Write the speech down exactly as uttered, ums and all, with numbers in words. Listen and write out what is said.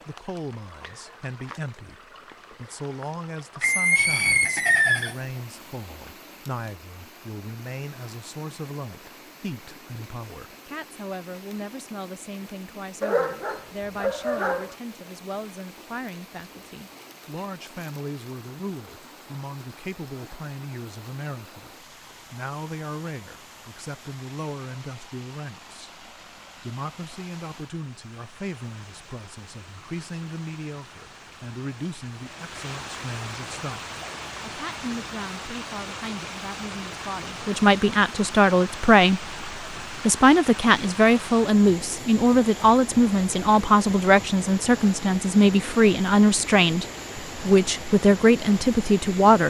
The coal mines can be emptied, but so long as the sun shines and the rains fall, Niagara will remain as a source of light, heat, and power. Cats, however, will never smell the same thing twice over, thereby showing a retentive as well as an acquiring faculty. Large families were the rule among the capable pioneers of America. Now they are rare, except in the lower industrial ranks. Democracy and opportunity are favoring this process of increasing the mediocre and reducing the excellent strains of stock. A cat can move around pretty far behind it without moving its body, which might be apt to startle its prey. The spine of the cat is very full and loose, in order that all its movements in all possible directions and circumstances may be free and unrestrained, which, with their great antipathy to water,